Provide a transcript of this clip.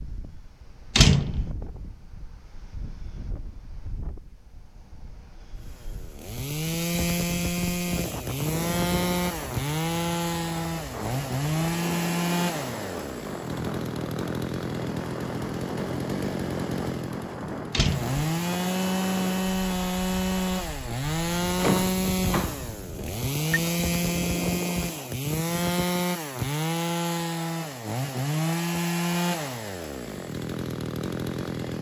(no speech)